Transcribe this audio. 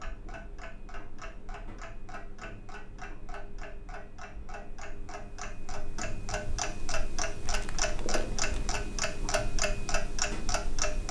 (no speech)